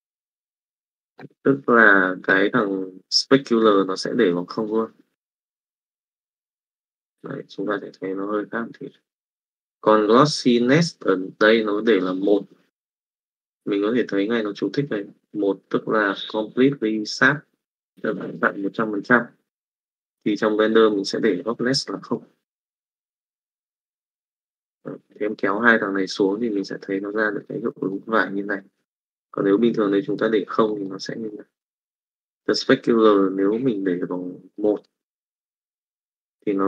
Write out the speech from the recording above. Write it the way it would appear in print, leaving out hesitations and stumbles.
Tức là cái thằng specular nó sẽ để bằng không luôn. Đấy, chúng ta sẽ thấy nó hơi khác thì. Còn glossiness ở đây nó để là 1. Mình có thể thấy ngay nó chú thích này. 1 tức là completely sát, là bạn 100%. Thì trong Blender mình sẽ để roughness là 0. Em kéo hai thằng này xuống thì mình sẽ thấy nó ra được cái hiệu ứng vải như này. Còn nếu bình thường nếu chúng ta để 0 thì nó sẽ như này. The specular nếu mình để bằng 1 thì nó